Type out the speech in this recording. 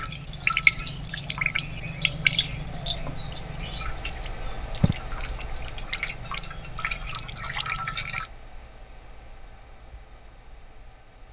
(no speech)